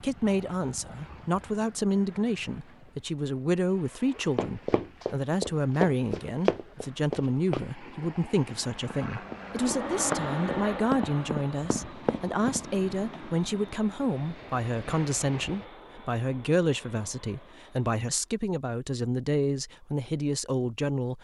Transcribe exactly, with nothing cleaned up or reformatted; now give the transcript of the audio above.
Kit made answer, not without some indignation, that she was a widow with three children, and that as to her marrying again, if the gentleman knew her, he wouldn't think of such a thing. It was at this time that my guardian joined us, and asked Ada when she would come home. By her condescension, by her girlish vivacity, and by her skipping about as in the days when the hideous old general